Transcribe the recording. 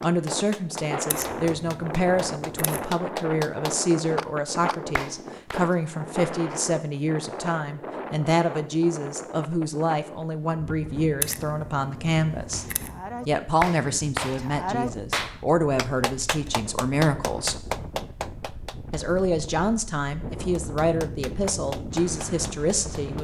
Under the circumstances, there is no comparison between the public career of a Caesar or a Socrates, covering from 50 to 70 years of time, and that of a Jesus, of whose life only one brief year is thrown upon the canvas. Yet Paul never seems to have met Jesus, or to have heard of his teachings or miracles. As early as John's time, if he is the writer of the epistle, Jesus' historicity